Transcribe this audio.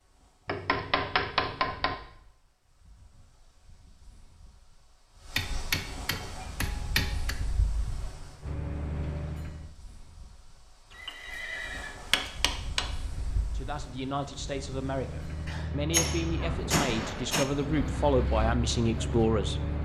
To that of the United States of America, many have been the efforts made to discover the route followed by our missing explorers.